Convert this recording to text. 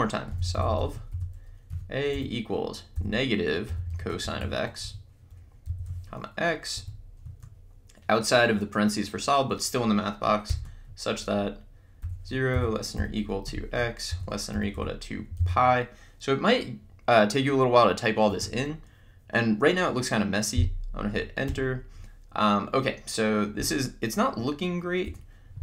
more time. Solve a equals negative cosine of x, comma x, outside of the parentheses for solve, but still in the math box, such that 0 less than or equal to x less than or equal to 2 pi. So it might take you a little while to type all this in, and right now it looks kind of messy. I'm gonna hit enter. Okay, so it's not looking great,